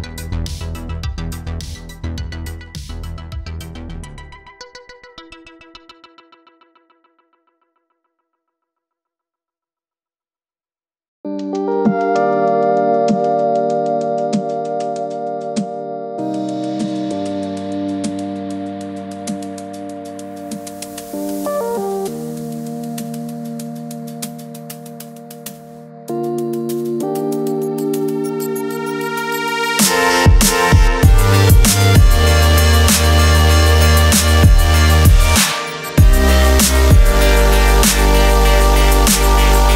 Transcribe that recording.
(no speech)